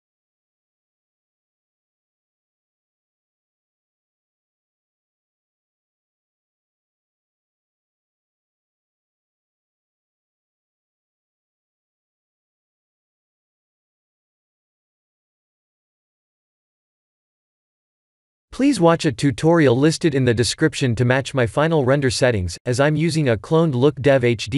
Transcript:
Please watch a tutorial listed in the description to match my final render settings, as I'm using a cloned Look Dev HD